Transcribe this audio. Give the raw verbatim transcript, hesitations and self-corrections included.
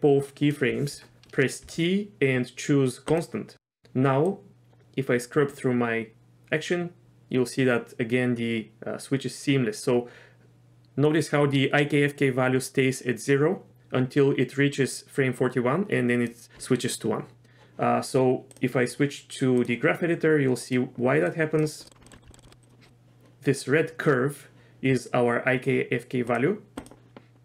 both keyframes, press T and choose constant. Now, if I scrub through my action, you'll see that again the uh, switch is seamless. So notice how the I K F K value stays at zero until it reaches frame forty-one, and then it switches to one. Uh, so if I switch to the graph editor, you'll see why that happens. This red curve is our I K F K value.